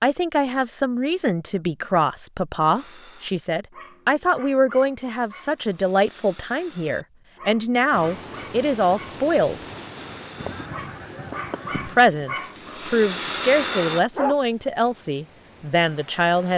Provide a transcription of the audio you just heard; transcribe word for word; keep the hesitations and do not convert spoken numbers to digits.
I think I have some reason to be cross, Papa, she said. I thought we were going to have such a delightful time here, and now it is all spoiled. Presents proved scarcely less annoying to Elsie than the child had